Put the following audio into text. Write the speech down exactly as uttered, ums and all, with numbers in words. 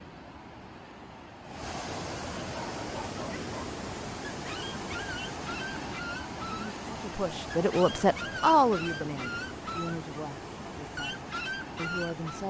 Push that it will upset all of your bananas. The owners of Black, who are themselves